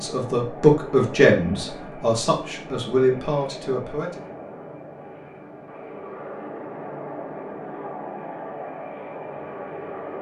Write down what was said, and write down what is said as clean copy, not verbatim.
of the Book of Gems are such as will impart to a poetic.